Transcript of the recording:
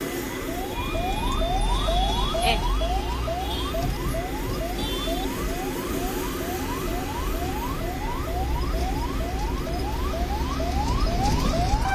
(no speech)